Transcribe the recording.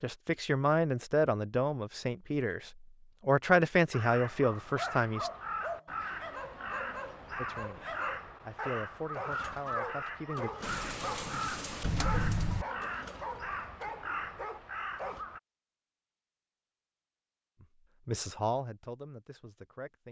Just fix your mind instead on the dome of St. Peter's. Or try to fancy how you'll feel the first time you... It's raining. I feel a 40 horsepower effect keeping the... Mrs. Hall had told them that this was the correct thing.